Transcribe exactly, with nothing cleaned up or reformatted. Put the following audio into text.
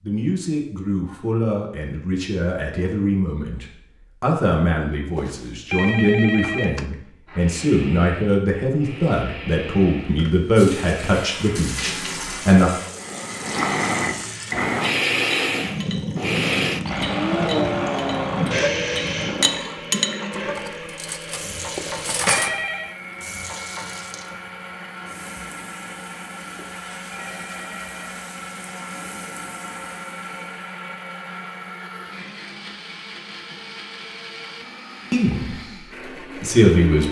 The music grew fuller and richer at every moment. Other manly voices joined in the refrain, and soon I heard the heavy thud that told me the boat had touched the beach, and the Sylvie was